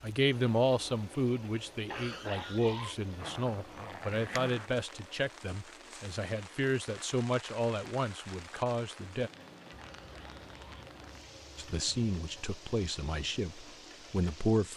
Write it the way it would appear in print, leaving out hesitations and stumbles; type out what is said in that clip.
I gave them all some food, which they ate like wolves in the snow, but I thought it best to check them, as I had fears that so much all at once would cause the death. The scene which took place on my ship, when the poor